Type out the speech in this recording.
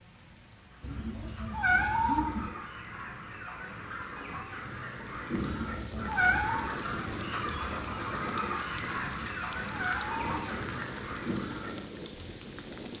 (no speech)